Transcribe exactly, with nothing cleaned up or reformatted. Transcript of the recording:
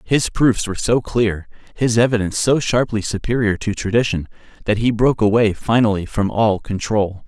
His proofs were so clear, his evidence so sharply superior to tradition, that he broke away finally from all control.